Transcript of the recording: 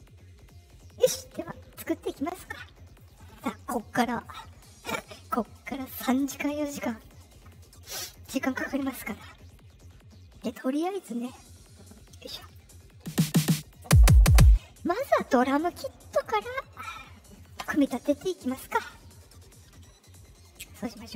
よし、では作っていきますか。さあ、こっから3時間4時間時間かかりますから。で、とりあえずね、よいしょ、まずはドラムキットから組み立てていきますか。そうしましょう。